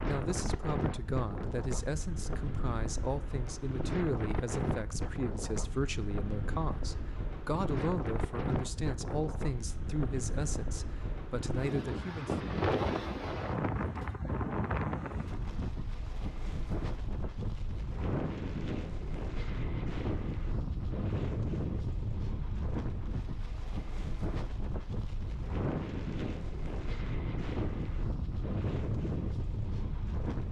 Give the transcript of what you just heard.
Now this is proper to God, that his essence comprise all things immaterially as effects pre-exist virtually in their cause. God alone therefore understands all things through his essence, but neither the human